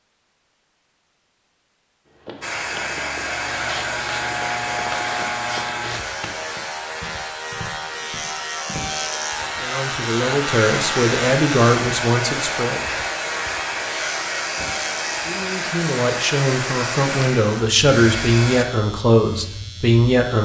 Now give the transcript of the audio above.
Down to the level terrace where the Abbey Gardens once had spread. Dimly candlelight shone from a front window, the shutters being yet unclosed.